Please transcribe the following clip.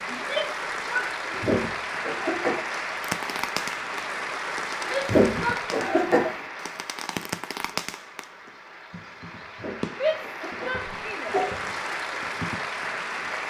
(no speech)